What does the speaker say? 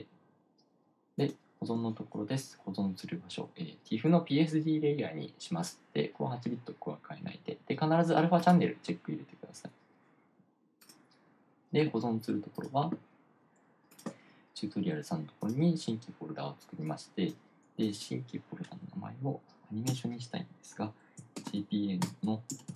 で、保存のところです。保存する場所、TIFF の PSD レイヤーにします。で、ここは8ビット、ここは変えないで。で、必ず α チャンネルチェック入れてください。で、保存するところは、チュートリアル3のところに新規フォルダを作りまして、で、新規フォルダの名前をアニメーションにしたいんですが、JPN の